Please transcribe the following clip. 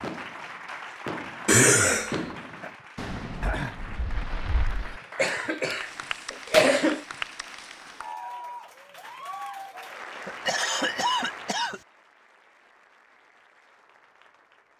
(no speech)